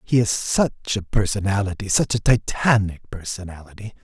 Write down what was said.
He has such a personality, such a titanic personality.